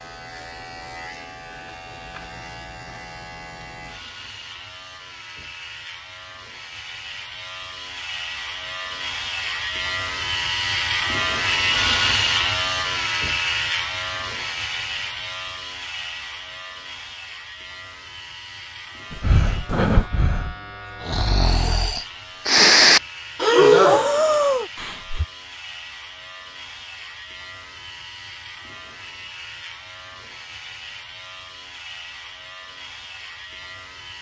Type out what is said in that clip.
(no speech)